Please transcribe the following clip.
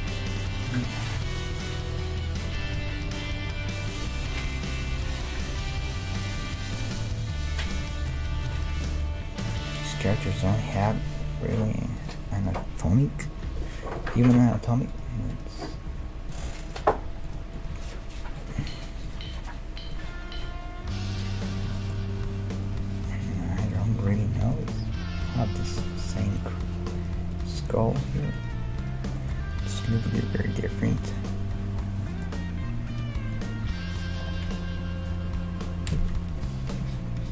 These characters only have really an atomic, even an atomic. I don't really know. It's not the same skull here. It's a little bit very different.